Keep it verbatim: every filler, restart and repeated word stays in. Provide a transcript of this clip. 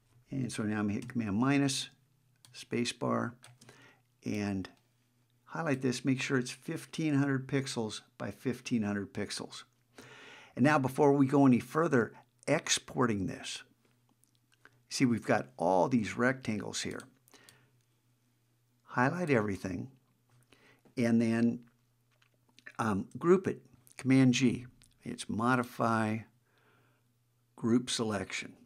And so now I'm going to hit Command minus, space bar, and highlight this. Make sure it's fifteen hundred pixels by fifteen hundred pixels. And now before we go any further, exporting this. See, we've got all these rectangles here. Highlight everything, and then um, group it. Command G. It's modify group selection.